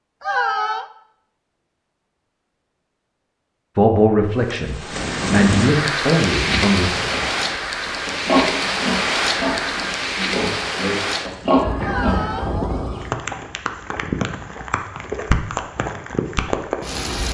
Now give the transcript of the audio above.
Bobo reflection and look always on the